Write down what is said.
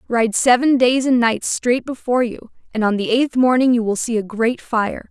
Ride 7 days and nights straight before you, and on the 8th morning you will see a great fire.